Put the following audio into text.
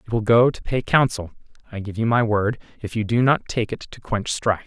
You will go to pay counsel. I give you my word, if you do not take it to quench strife.